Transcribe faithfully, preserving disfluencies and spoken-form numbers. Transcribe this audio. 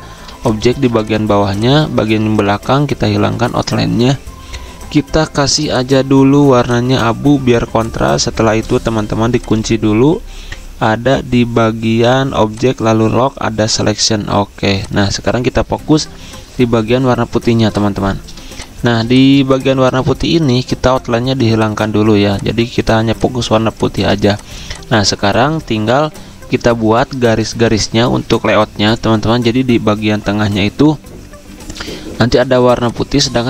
objek di bagian bawahnya, bagian belakang kita hilangkan outline-nya. Kita kasih aja dulu warnanya abu biar kontras. Setelah itu teman-teman dikunci dulu. Ada di bagian objek lalu lock ada selection. Oke, nah sekarang kita fokus di bagian warna putihnya teman-teman. Nah di bagian warna putih ini kita outline-nya dihilangkan dulu ya. Jadi kita hanya fokus warna putih aja. Nah sekarang tinggal kita buat garis-garisnya untuk layoutnya teman-teman. Jadi di bagian tengahnya itu nanti ada warna putih, sedangkan